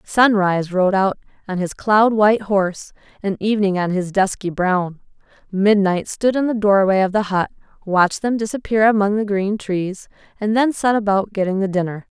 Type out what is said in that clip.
Sunrise rode out on his cloud-white horse, and evening on his dusky brown. Midnight stood in the doorway of the hut, watched them disappear among the green trees, and then set about getting the dinner.